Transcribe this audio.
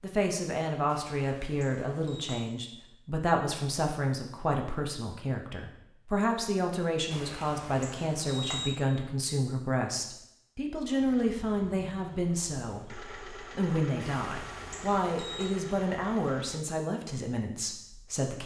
The face of Anne of Austria appeared a little changed, but that was from sufferings of quite a personal character. Perhaps the alteration was caused by the cancer which had begun to consume her breast. People generally find they have been so, and when they die. Why, it is but an hour since I left His Eminence, said the